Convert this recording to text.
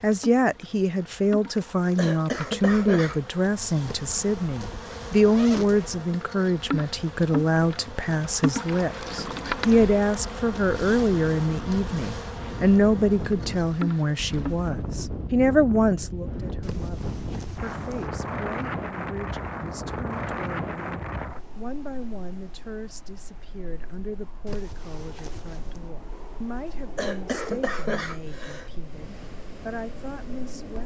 As yet he had failed to find the opportunity of addressing to Sidney the only words of encouragement he could allow to pass his lips. He had asked for her earlier in the evening, and nobody could tell him where she was. He never once looked at her mother. Her face, bright and rigid, was turned toward the window. One by one the tourists disappeared under the portico of the front door. "I might have been mistaken," the maid repeated, "but I thought Miss